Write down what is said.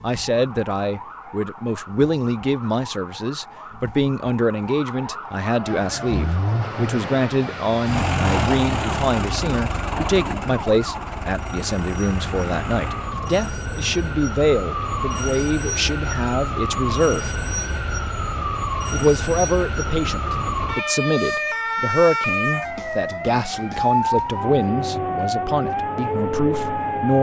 I said that I would most willingly give my services, but being under an engagement, I had to ask leave, which was granted on my agreeing to find a singer to take my place at the assembly rooms for that night. Death should be veiled, the grave should have its reserve. It was forever the patient that submitted. The hurricane, that ghastly conflict of winds, was upon it, nor proof, nor